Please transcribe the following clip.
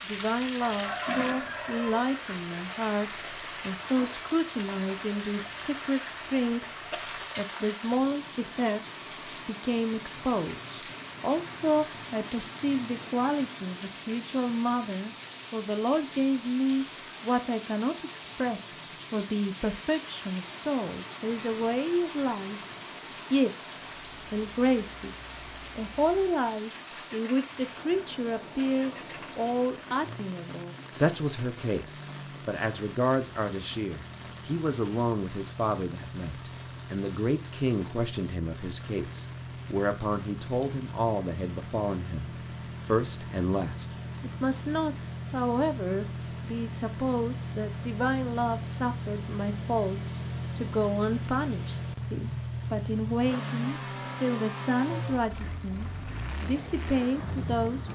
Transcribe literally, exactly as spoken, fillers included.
Divine love so enlightened my heart, and so scrutinized into its secret springs, that the smallest defects became exposed. Also I perceived the quality of a spiritual mother, for the Lord gave me what I cannot express for the perfection of souls. There is a way of lights, gifts, and graces, a holy life in which the creature appears all admirable. Such was her case. But as regards Ardashir, he was alone with his father that night, and the great king questioned him of his case, whereupon he told him all that had befallen him, first and last. It must not, however, be supposed that divine love suffered my faults to go unpunished, but in waiting till the Sun of Righteousness dissipate those